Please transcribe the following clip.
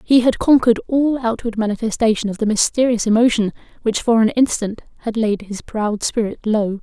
He had conquered all outward manifestation of the mysterious emotion which for an instant had laid his proud spirit low.